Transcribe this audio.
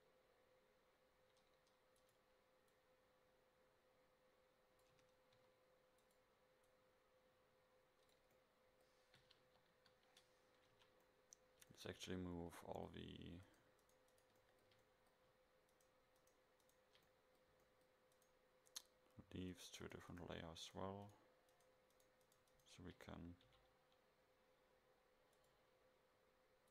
Let's actually move all the leaves to a different layer as well, so we can